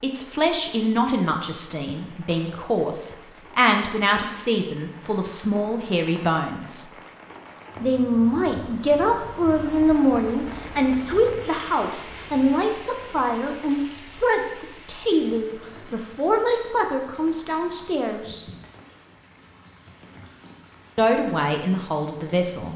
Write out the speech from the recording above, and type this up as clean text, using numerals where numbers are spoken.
Its flesh is not in much esteem, being coarse, and, when out of season, full of small hairy bones. They might get up early in the morning and sweep the house and light the fire and spread the table before my father comes downstairs. Stowed away in the hold of the vessel.